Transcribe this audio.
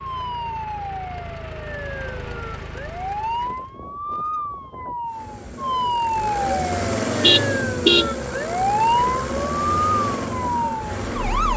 (no speech)